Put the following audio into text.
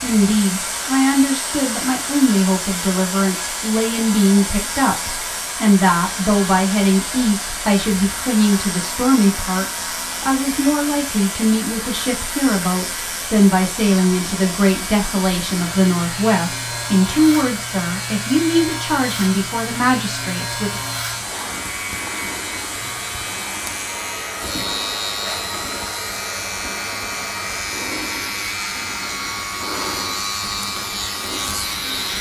Indeed, I understood that my only hope of deliverance lay in being picked up, and that, though by heading east I should be clinging to the stormy parts, I was more likely to meet with a ship hereabouts than by sailing into the great desolation of the northwest. In 2 words, sir, if you mean to charge him before the magistrates with...